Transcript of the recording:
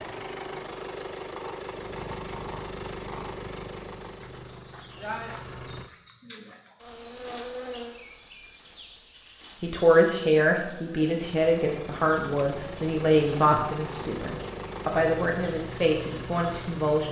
He tore his hair, he beat his head against the hardwood, then he lay exhausted and stupid. Up by the working of his face, he was going into convulsions.